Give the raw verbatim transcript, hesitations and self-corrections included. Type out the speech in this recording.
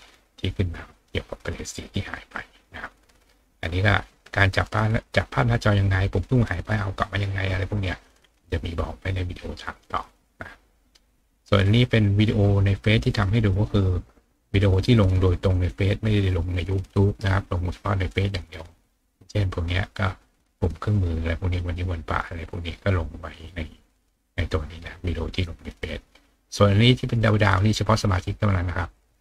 ที่ขึ้นมาเกี่ยวกับเรสีที่หายไปนะครับอันนี้ก็การจับภาพจับภาพหน้าจอยังไงปุ่มตู้หายไปเอากลับมายังไงอะไรพวกเนี้ยจะมีบอกไว้ในวิดีโอถัดต่อนะส่วนนี้เป็นวิดีโอในเฟซที่ทำให้ดูก็คือวิดีโอที่ลงโดยตรงในเฟซไม่ได้ลงใน YouTube นะครับลงเฉพาะในเฟซอย่างเดียวเช่นพวกนี้ก็ปุ่มเครื่องมืออะไรพวกนี้วันนี้วันป่าอะไรพวกนี้ก็ลงไว้ในในตัวนี้นะวิดีโอที่ลงในเฟซส่วนอันนี้ที่เป็นดาวๆนี่เฉพาะสมาชิกเท่านั้นนะครับ